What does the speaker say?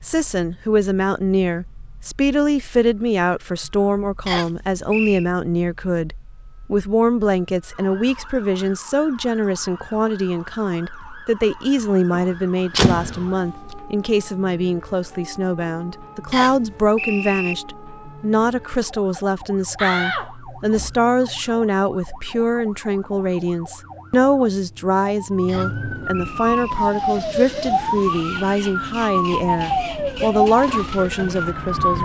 Sisson, who is a mountaineer, speedily fitted me out for storm or calm as only a mountaineer could. With warm blankets and a week's provisions so generous in quantity and kind that they easily might have been made to last a month in case of my being closely snowbound. The clouds broke and vanished, not a crystal was left in the sky, and the stars shone out with pure and tranquil radiance. Snow was as dry as meal, and the finer particles drifted freely, rising high in the air, while the larger portions of the crystals